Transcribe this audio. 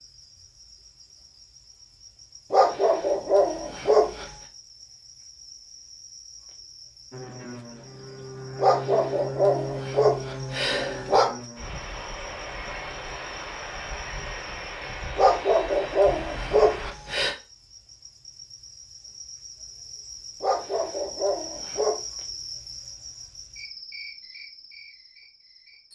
(no speech)